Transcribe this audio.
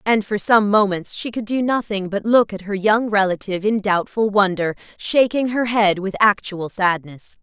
and for some moments she could do nothing but look at her young relative in doubtful wonder, shaking her head with actual sadness.